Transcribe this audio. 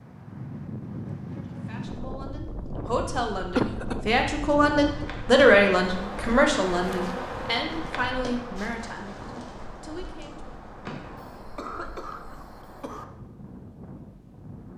Fashionable London, Hotel London, Theatrical London, Literary London, Commercial London, and finally Maritime London. Till we came